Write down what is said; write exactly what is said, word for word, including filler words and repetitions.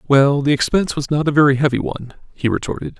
"Well, the expense was not a very heavy one," he retorted.